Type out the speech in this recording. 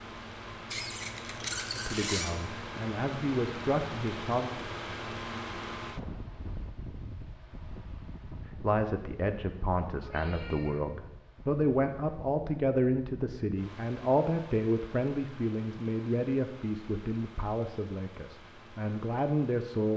to the ground, and as he was thrusting his tongue lies at the edge of Pontus and of the world. So they went up all together into the city, and all that day with friendly feelings made ready a feast within the palace of Lycus, and gladdened their souls